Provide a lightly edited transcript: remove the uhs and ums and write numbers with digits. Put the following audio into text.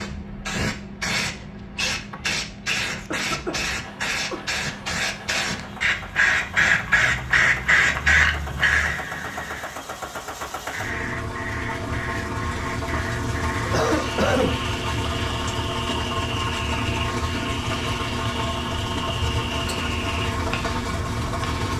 (no speech)